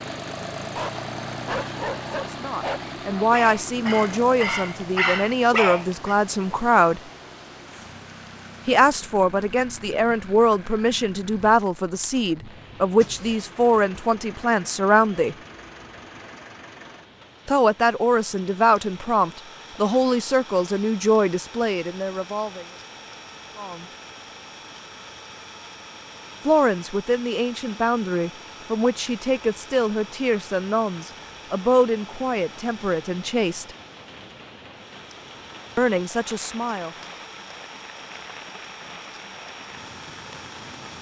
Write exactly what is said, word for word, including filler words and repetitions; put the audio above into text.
not, and why I seem more joyous unto thee than any other of this gladsome crowd. He asked for, but against the errant world, permission to do battle for the seed, of which these four and twenty plants surround thee. Though at that orison devout and prompt, the holy circles a new joy displayed in their revolving calm. Florence, within the ancient boundary, from which she taketh still her tierce and nuns, abode in quiet, temperate, and chaste, earning such a smile,